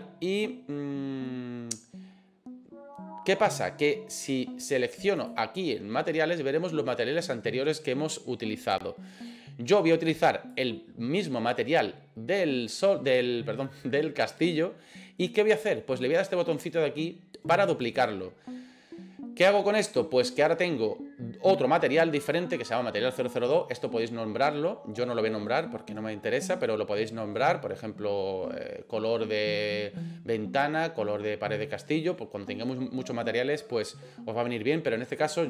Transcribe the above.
Y ¿qué pasa? Que si selecciono aquí en materiales, veremos los materiales anteriores que hemos utilizado. Yo voy a utilizar el mismo material del castillo. ¿Y qué voy a hacer? Pues le voy a dar este botoncito de aquí para duplicarlo. ¿Qué hago con esto? Pues que ahora tengo otro material diferente que se llama material 002. Esto podéis nombrarlo. Yo no lo voy a nombrar porque no me interesa, pero lo podéis nombrar. Por ejemplo, color de ventana, color de pared de castillo. Pues cuando tengamos muchos materiales, pues os va a venir bien. Pero en este caso